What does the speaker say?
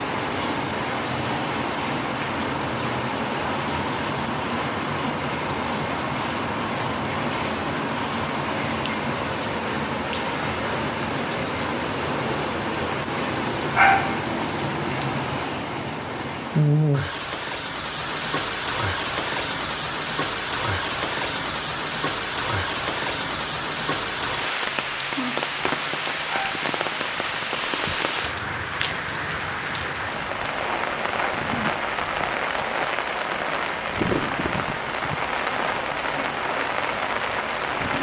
(no speech)